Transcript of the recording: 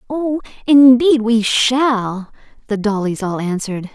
"Oh, indeed we shall," the dollies all answered.